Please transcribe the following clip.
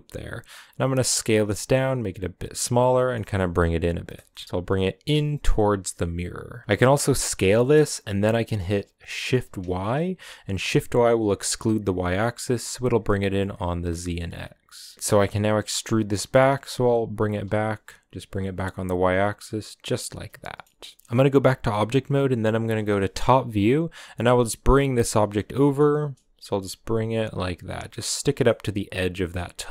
there. And I'm going to scale this down, make it a bit smaller, and kind of bring it in a bit. So I'll bring it in towards the mirror. I can also scale this, and then I can hit Shift Y, and Shift Y will exclude the Y-axis, so it'll bring it in on the Z and X. So I can now extrude this back, so I'll bring it back, just bring it back on the Y-axis, just like that. I'm going to go back to object mode, and then I'm going to go to top view, and I will just bring this object over. So I'll just bring it like that, just stick it up to the edge of that